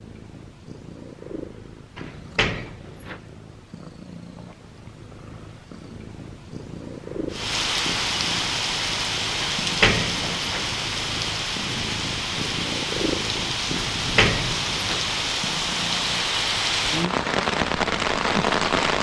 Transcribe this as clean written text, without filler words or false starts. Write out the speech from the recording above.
(no speech)